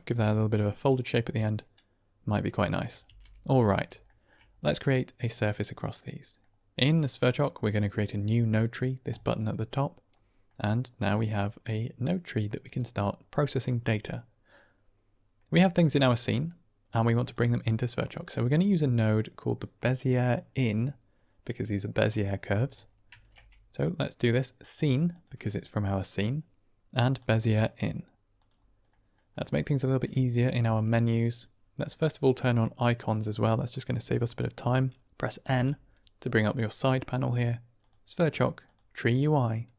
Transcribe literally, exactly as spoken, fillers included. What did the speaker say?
Give that a little bit of a folded shape at the end. Might be quite nice. All right, let's create a surface across these. In the Sverchok, we're going to create a new node tree, this button at the top. And now we have a node tree that we can start processing data. We have things in our scene and we want to bring them into Sverchok. So we're going to use a node called the Bezier in, because these are Bezier curves. So let's do this scene, because it's from our scene, and Bezier in. Now to make things a little bit easier in our menus, let's first of all turn on icons as well. That's just going to save us a bit of time. Press N to bring up your side panel here. Sverchok, Tree U I,